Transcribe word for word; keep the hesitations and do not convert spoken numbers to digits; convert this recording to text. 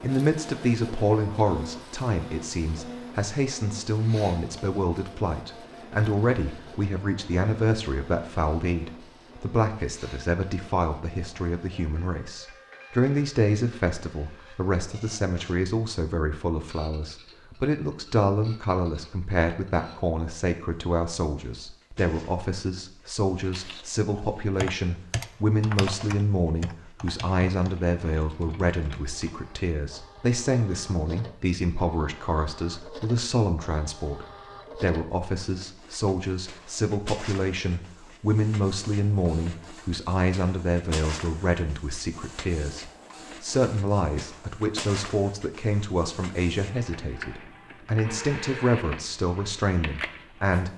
In the midst of these appalling horrors, time, it seems, has hastened still more on its bewildered flight, and already we have reached the anniversary of that foul deed, the blackest that has ever defiled the history of the human race. During these days of festival, the rest of the cemetery is also very full of flowers, but it looks dull and colourless compared with that corner sacred to our soldiers. There were officers, soldiers, civil population, women mostly in mourning, whose eyes under their veils were reddened with secret tears. They sang this morning, these impoverished choristers, with a solemn transport. There were officers, soldiers, civil population, women mostly in mourning, whose eyes under their veils were reddened with secret tears. Certain lies at which those hordes that came to us from Asia hesitated. An instinctive reverence still restrained them, and,